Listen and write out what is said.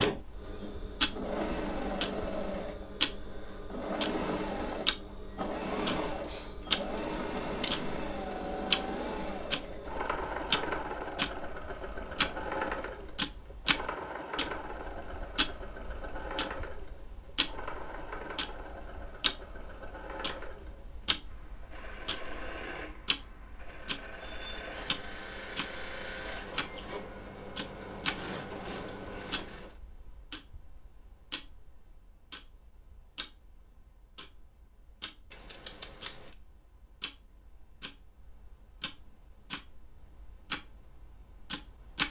(no speech)